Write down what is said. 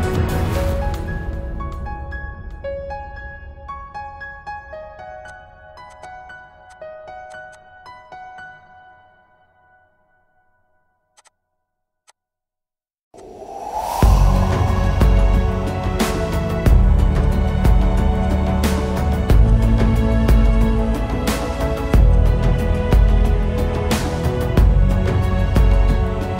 (no speech)